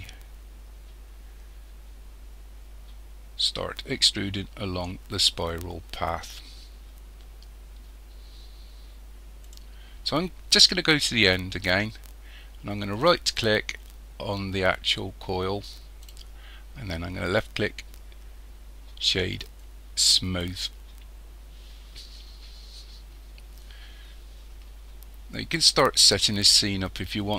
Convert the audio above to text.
start extruding along the spiral path. So I'm just going to go to the end again, and I'm going to right click on the actual coil, and then I'm going to left click, shade, smooth. Now you can start setting this scene up if you want.